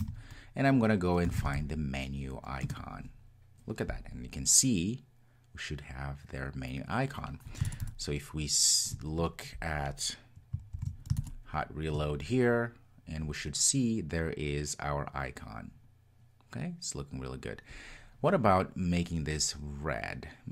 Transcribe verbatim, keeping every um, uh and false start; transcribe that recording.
And I'm going to go and find the menu icon. Look at that. And you can see we should have their menu icon. So if we look at hot reload here, and we should see there is our icon. Okay, it's looking really good. What about making this red?